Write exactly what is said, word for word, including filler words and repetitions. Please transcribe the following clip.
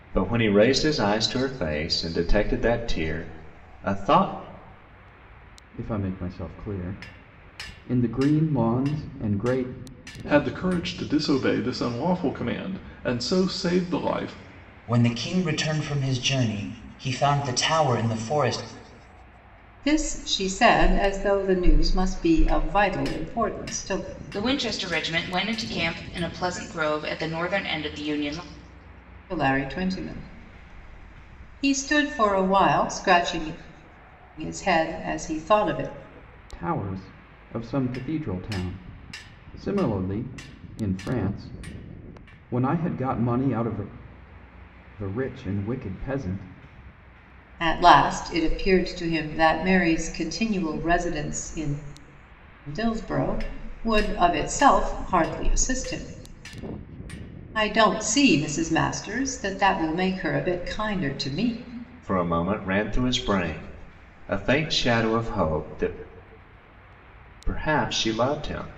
But when he raised his eyes to her face and detected that tear, a thought... If I make myself clear, in the green lawns and great... had the courage to disobey this unlawful command, and so saved the life. When the king returned from his journey, he found the tower in the forest. This she said as though the news must be of vital importance to them. The Winchester Regiment went into camp in a pleasant grove at the northern end of the Union line. To Larry Twentyman. He stood for a while, scratching his head as he thought of it. Towers of some cathedral town. Similarly, in France, when I had got money out of a, the rich and wicked peasant. At last it appeared to him that Mary's continual residence in Dillsborough would of itself hardly assist him. I don't see, Missus Masters, that that will make her a bit kinder to me. For a moment ran through his brain a faint shadow of hope that perhaps she loved him.